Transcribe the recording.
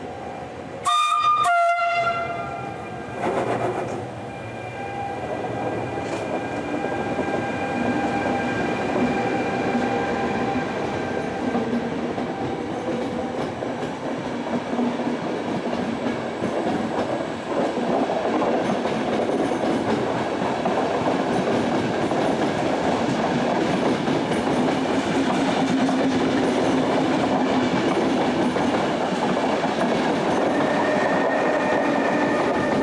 (no speech)